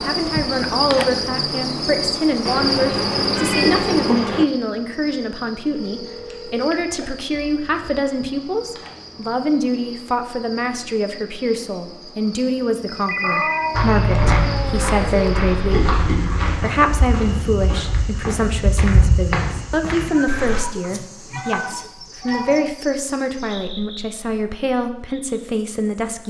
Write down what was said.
Haven't I run all over Clapham, Brixton, and Wandsworth, to say nothing of an occasional incursion upon Putney, in order to procure you 6 pupils? Love and duty fought for the mastery of her pure soul, and duty was the conqueror. Margaret, he said very gravely, perhaps I have been foolish and presumptuous in this business. Loved you from the first, dear. Yes, from the very first summer twilight in which I saw your pale, pensive face in the dusky